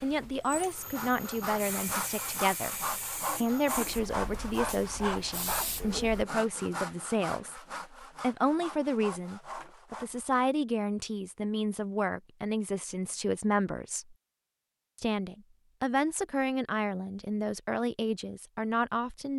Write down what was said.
And yet the artists could not do better than to stick together, hand their pictures over to the association, and share the proceeds of the sales. If only for the reason that the society guarantees the means of work and existence to its members. Standing. Events occurring in Ireland in those early ages are not often